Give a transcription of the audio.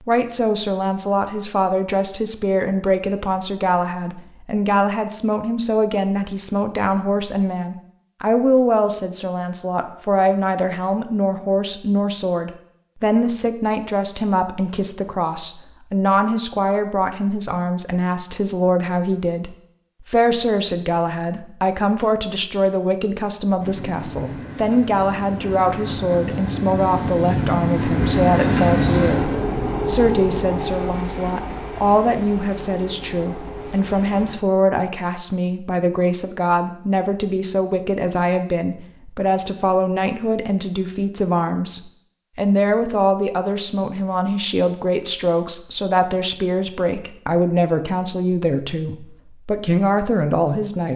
Right so Sir Launcelot his father dressed his spear and brake it upon Sir Galahad, and Galahad smote him so again that he smote down horse and man. I will well, said Sir Launcelot, for I have neither helm, nor horse, nor sword. Then the sick knight dressed him up and kissed the cross. Anon his squire brought him his arms, and asked his lord how he did. Fair sir, said Galahad, I come for to destroy the wicked custom of this castle. Then Galahad drew out his sword, and smote off the left arm of him, so that it fell to the earth. Certes, said Sir Launcelot, all that you have said is true, and from henceforward I cast me, by the grace of God, never to be so wicked as I have been, but as to follow knighthood and to do feats of arms. And therewithal the others smote him on his shield great strokes, so that their spears brake. I would never counsel you thereto. But King Arthur and all his knights